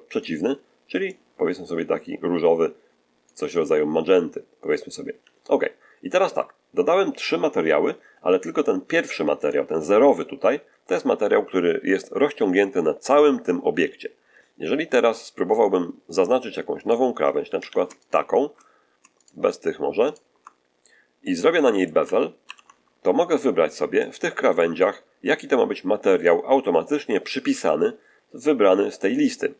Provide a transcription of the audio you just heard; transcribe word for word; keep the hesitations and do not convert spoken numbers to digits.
przeciwny, czyli powiedzmy sobie taki różowy, coś w rodzaju magenty, powiedzmy sobie. Ok, i teraz tak, dodałem trzy materiały, ale tylko ten pierwszy materiał, ten zerowy tutaj, to jest materiał, który jest rozciągnięty na całym tym obiekcie. Jeżeli teraz spróbowałbym zaznaczyć jakąś nową krawędź, na przykład taką, bez tych może, i zrobię na niej bevel, to mogę wybrać sobie w tych krawędziach, jaki to ma być materiał automatycznie przypisany, wybrany z tej listy.